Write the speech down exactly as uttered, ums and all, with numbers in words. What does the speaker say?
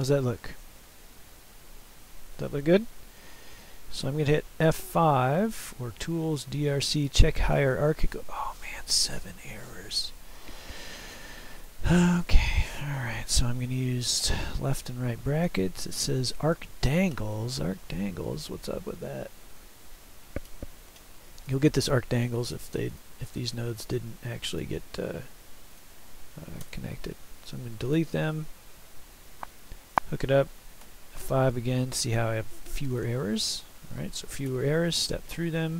How's that look? Does that look good? So I'm going to hit F five or Tools, D R C, check hierarchical. Oh man, seven errors. Okay, alright, so I'm going to use left and right brackets. It says arctangles. Arctangles, what's up with that? You'll get this arctangles if they if these nodes didn't actually get uh, uh, connected. So I'm going to delete them, hook it up, F five again, see how I have fewer errors. Alright, so fewer errors, step through them.